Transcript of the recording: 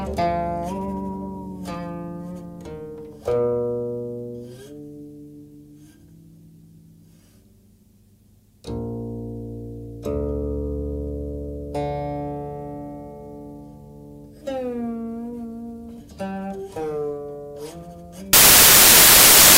(no speech)